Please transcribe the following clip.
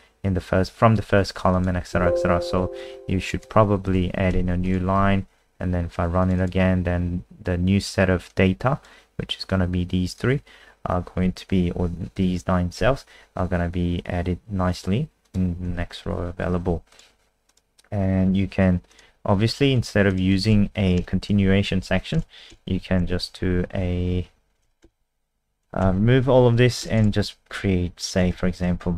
in the from the first column, and etc, etc. So you should probably add in a new line, and then if I run it again, then the new set of data, which is going to be these three, are going to be, or these 9 cells are going to be added nicely in the next row available. And you can obviously, instead of using a continuation section, you can just do a remove all of this and just create, say for example,